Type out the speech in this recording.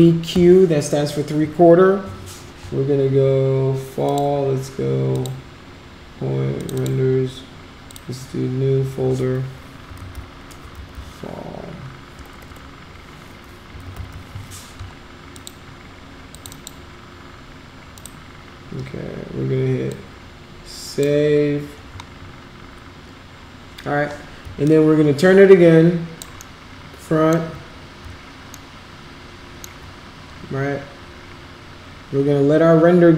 EQ, that stands for 3/4. We're gonna go fall. Let's go point renders. Let's do new folder. Fall. Okay, we're gonna hit save. All right, and then we're gonna turn it again, front, right? We're gonna let our render